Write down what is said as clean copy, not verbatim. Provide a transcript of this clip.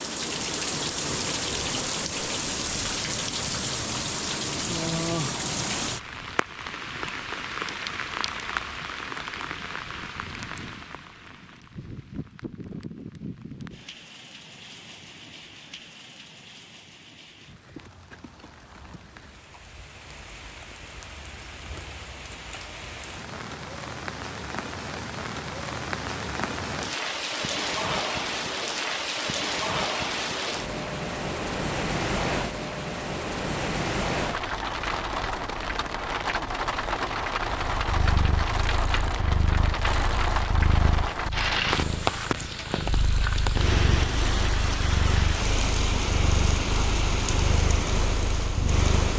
(no speech)